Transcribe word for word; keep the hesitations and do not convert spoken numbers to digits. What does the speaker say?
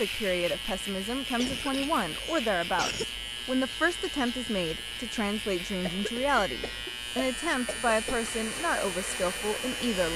prolific period of pessimism comes at twenty-one, or thereabouts, when the first attempt is made to translate dreams into reality, an attempt by a person not over skillful in either